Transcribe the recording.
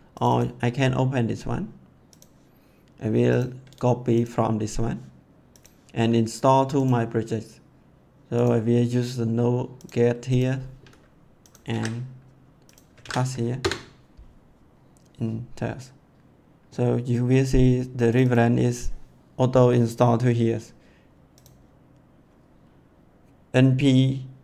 or I can open this one. I will copy from this one and install to my project. So I will use the NuGet here and pass here in test. So you will see the reference is auto install to here. NP